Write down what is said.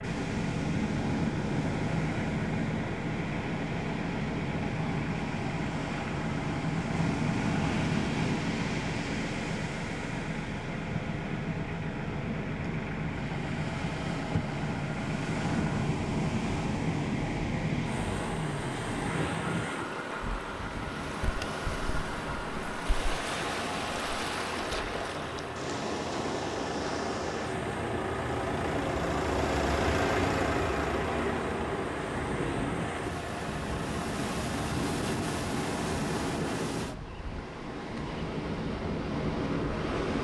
(no speech)